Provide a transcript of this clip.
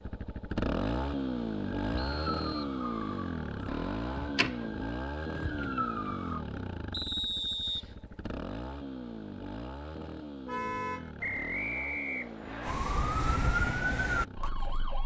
(no speech)